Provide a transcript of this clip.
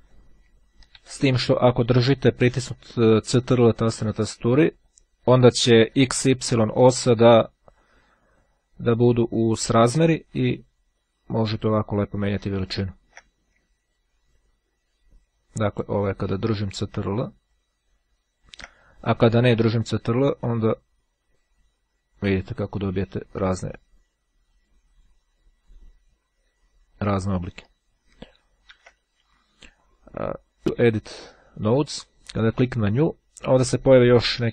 S tim što ako držite pritisnut CTRL taster na tasturi, onda će x, y osa da budu u srazmeri i možete ovako lepo menjati veličinu. Dakle, ovo je kada držim CTRL, a kada ne držim CTRL, onda vidite kako dobijete razne oblike. Edit nodes, kada kliknem na nju, ovdje se pojave još neke